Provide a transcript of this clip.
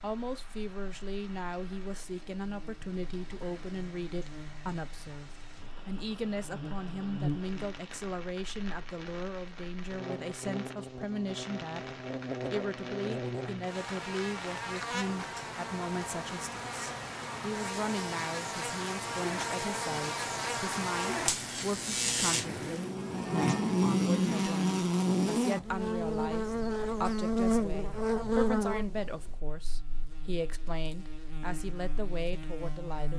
Almost feverishly now he was seeking an opportunity to open and read it unobserved. An eagerness upon him that mingled exhilaration at the lure of danger with a sense of premonition that, irritably, inevitably, was with him at moments such as this. He was running now, his hands clenched at his sides, his mind working consciously onward headlong, as yet unrealized, objectless way. Servants are in bed, of course, he explained, as he led the way toward the lighted